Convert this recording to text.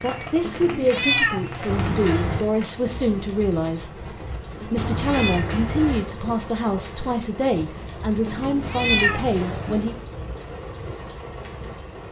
That this would be a difficult thing to do, Doris was soon to realise. Mr. Challoner continued to pass the house twice a day, and the time finally came when he